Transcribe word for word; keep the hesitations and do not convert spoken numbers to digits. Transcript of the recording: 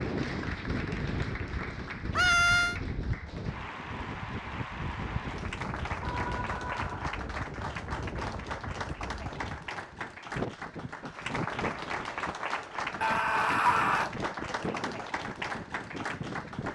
(no speech)